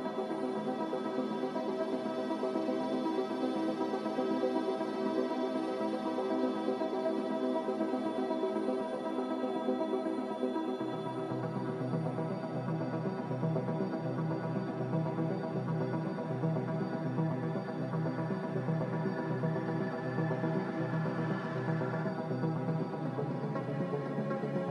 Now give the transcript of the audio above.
(no speech)